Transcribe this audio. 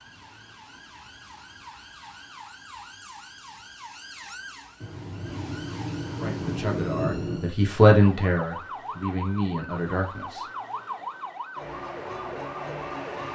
The Chargadar that he fled in terror, leaving me in utter darkness.